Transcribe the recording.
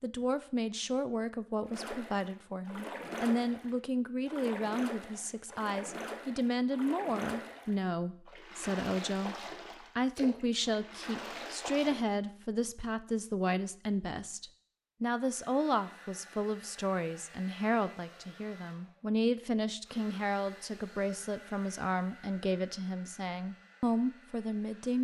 The dwarf made short work of what was provided for him, and then, looking greedily round with his 6 eyes, he demanded more. "No," said Ojo. "I think we shall keep straight ahead, for this path is the widest and best." Now this Olaf was full of stories, and Harold liked to hear them. When he had finished, King Harold took a bracelet from his arm and gave it to him, saying, "Home for their midday